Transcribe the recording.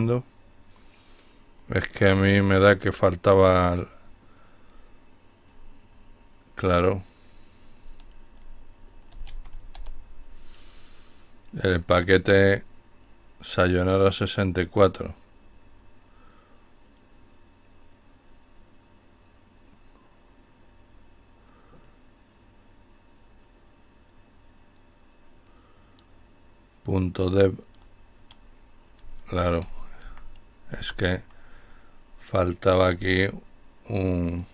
Es que a mí me da que faltaba... Claro. El paquete Sayonara 64. .dev. Claro. Es que faltaba aquí un